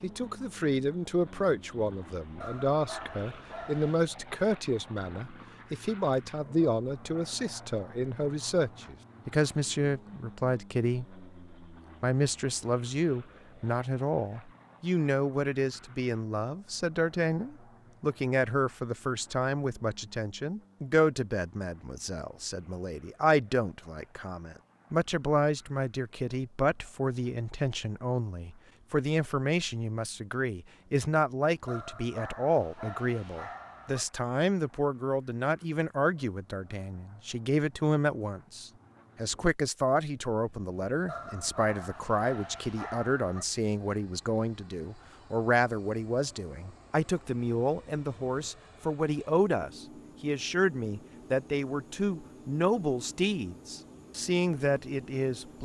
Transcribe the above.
He took the freedom to approach one of them and ask her, in the most courteous manner, if he might have the honour to assist her in her researches. "Because, monsieur," replied Kitty, "my mistress loves you not at all." "You know what it is to be in love?" said D'Artagnan, looking at her for the first time with much attention. "Go to bed, mademoiselle," said Milady. "I don't like comment." "Much obliged, my dear Kitty, but for the intention only. For the information, you must agree, is not likely to be at all agreeable." This time, the poor girl did not even argue with D'Artagnan. She gave it to him at once. As quick as thought, he tore open the letter, in spite of the cry which Kitty uttered on seeing what he was going to do, or rather what he was doing. "I took the mule and the horse for what he owed us. He assured me that they were 2 noble steeds. Seeing that it is